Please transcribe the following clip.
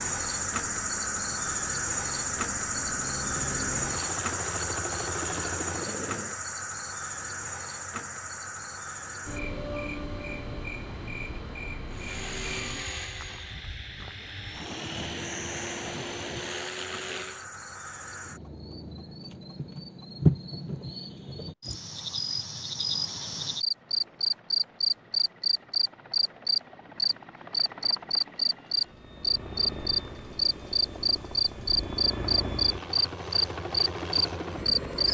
(no speech)